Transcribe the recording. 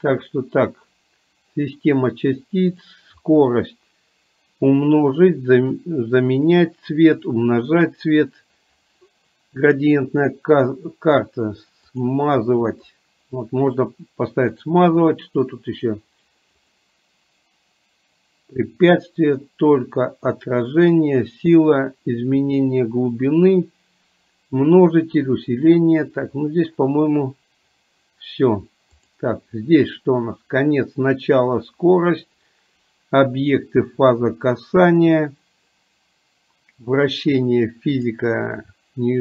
Так что так, система частиц, скорость, умножить, заменять цвет, умножать цвет, градиентная карта, смазывать. Вот можно поставить смазывать, что тут еще? Препятствие, только отражение, сила, изменение глубины, множитель, усиление. Так, ну здесь, по-моему, все. Так, здесь что у нас? Конец, начало, скорость, объекты, фаза касания, вращение, физика,